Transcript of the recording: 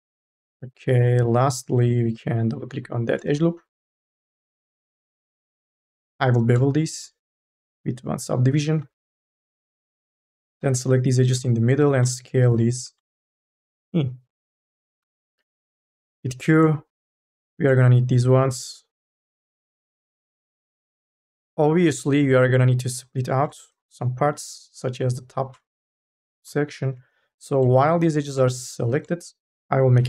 Okay, lastly, we can double click on that edge loop. I will bevel this with one subdivision. Then select these edges in the middle and scale this in. With Q, we are gonna need these ones. Obviously, we are gonna need to split out some parts, such as the top section. So while these edges are selected, I will make